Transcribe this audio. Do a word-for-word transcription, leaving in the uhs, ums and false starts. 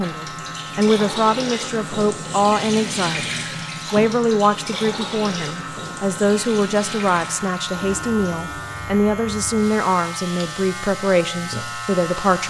and with a throbbing mixture of hope, awe, and anxiety, Waverley watched the group before him, as those who were just arrived snatched a hasty meal, and the others assumed their arms and made brief preparations for their departure.